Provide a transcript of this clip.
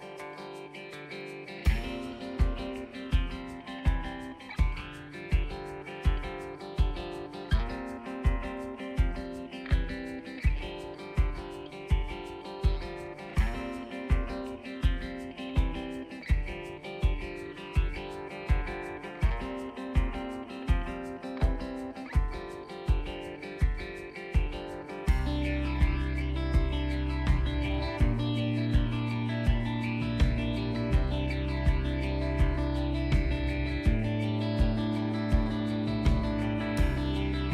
(no speech)